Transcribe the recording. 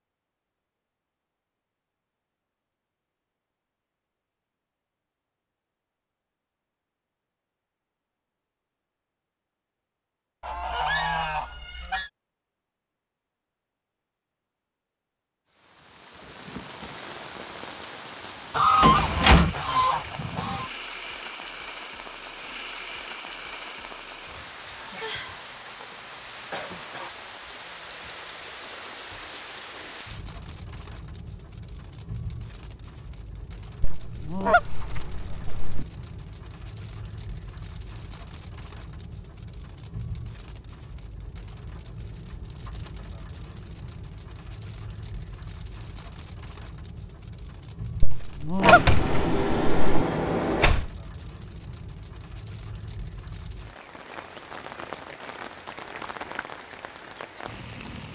(no speech)